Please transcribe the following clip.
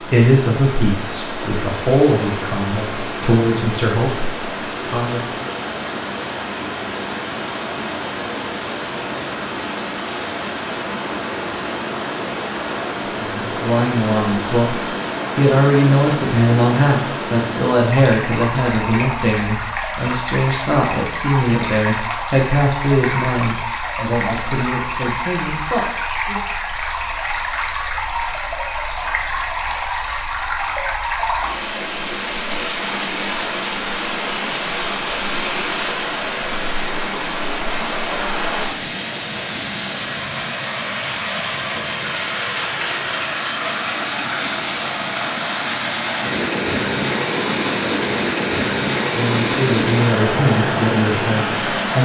It is of a piece with the whole of your conduct towards Mr. Hope. Why more, Michael? He had already molested me in Manhattan, but still had hair to the head of the mustanger, and a strange thought that seeming it there had passed through his mind. I don't like putting it so plainly, but there was no other hint given his head.